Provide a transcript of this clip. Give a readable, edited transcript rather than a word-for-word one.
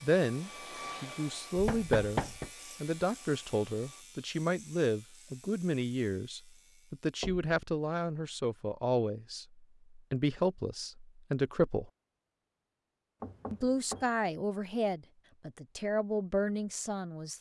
Then she grew slowly better, and the doctors told her that she might live a good many years, but that she would have to lie on her sofa always, and be helpless and a cripple. Blue sky overhead, but the terrible burning sun was